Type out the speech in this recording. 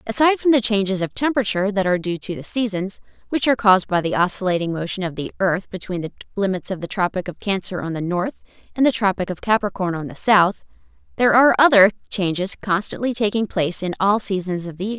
Aside from the changes of temperature that are due to the seasons, which are caused by the oscillating motion of the Earth between the limits of the Tropic of Cancer on the north and the Tropic of Capricorn on the south, there are other changes constantly taking place in all seasons of the